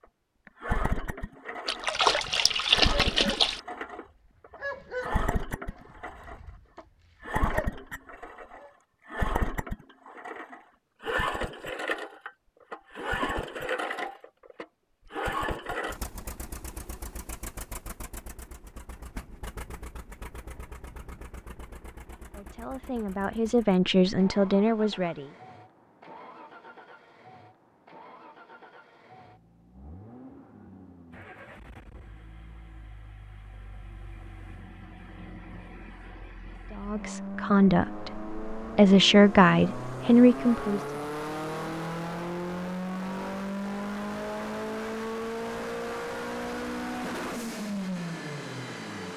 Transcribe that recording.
Tell a thing about his adventures until dinner was ready. Dog's conduct. As a sure guide, Henry composed